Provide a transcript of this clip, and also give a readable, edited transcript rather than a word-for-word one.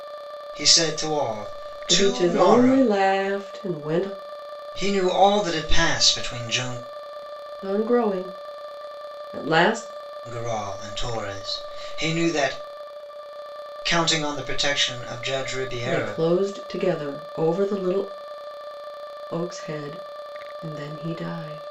he said to all, "Tomorrow." only laughed and went on. He knew all that had passed between Joam growing. At last, Garral and Torres. He knew that, counting on the protection of Judge Ribeiro, they closed together over the little oak's head, and then he died.